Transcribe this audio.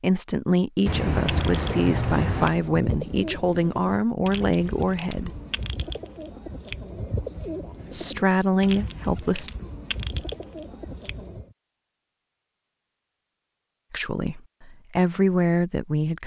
Instantly, each of us was seized by 5 women, each holding arm or leg or head. Straddling, helpless, sexually, everywhere that we had